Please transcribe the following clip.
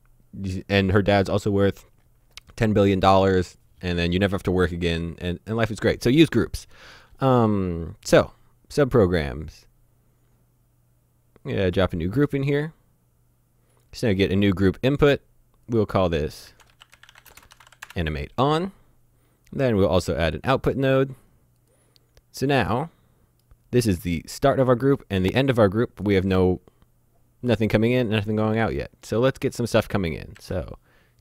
and her dad's also worth $10 billion, and then you never have to work again, and life is great. So use groups. So subprograms. Yeah, drop a new group in here. So now get a new group input. We'll call this animate on. Then we'll also add an output node. So now this is the start of our group and the end of our group. We have nothing coming in, nothing going out yet. So let's get some stuff coming in. So